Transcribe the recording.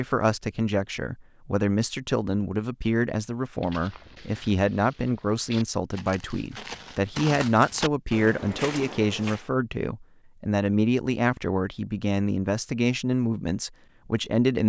for us to conjecture whether Mr. Tilden would have appeared as the reformer if he had not been grossly insulted by Tweed, that he had not so appeared until the occasion referred to, and that immediately afterward he began the investigation and movements which ended in